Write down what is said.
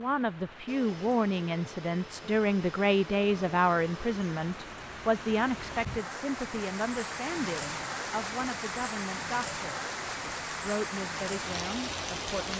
One of the few warning incidents during the grey days of our imprisonment was the unexpected sympathy and understanding of one of the government doctors, wrote Miss Betty Brown of Portland,